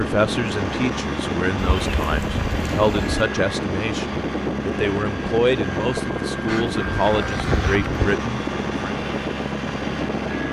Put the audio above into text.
Professors and teachers were in those times held in such estimation that they were employed in most of the schools and colleges of Great Britain